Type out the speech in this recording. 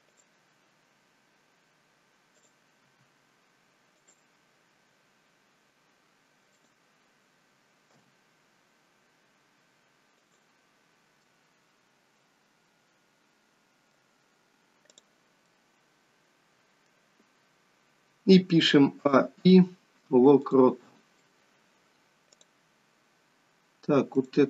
И пишем АИ лог рот. Так, вот это